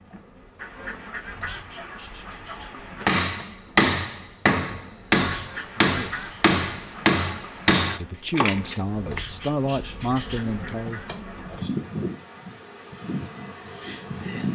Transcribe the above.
The Chew-On style of Starlight Mastering & Co.